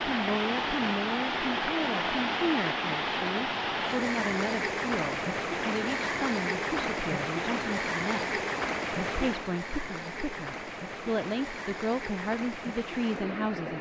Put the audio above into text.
Come lawyer, come mirror, come here, cried she, holding out a net of steel, and at each corner the fish appeared and jumped into the net. The chase growing quicker and quicker, till at length the girl could hardly see the trees and houses